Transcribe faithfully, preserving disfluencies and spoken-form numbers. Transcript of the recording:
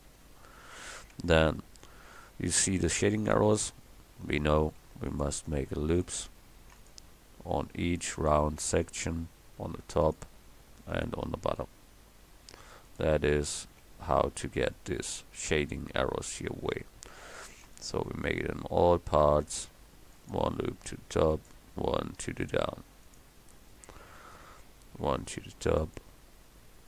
Then you see the shading arrows. We know we must make loops on each round section on the top and on the bottom. That is how to get this shading arrows your way. So we make it in all parts, one loop to the top, one to the down, one to the top,